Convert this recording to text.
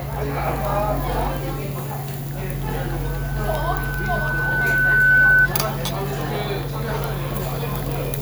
(no speech)